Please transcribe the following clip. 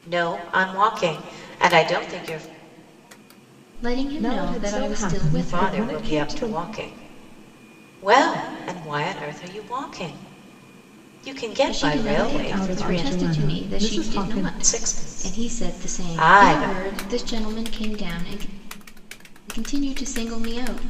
No, I'm walking, and I don't think your letting him know that I was still with her. Father will be up to walking. Well, and why on earth are you walking? You can get by railway for 3 attested to me that she did not, 6 and he said the same. In a word, this gentleman came down and continued to single me out.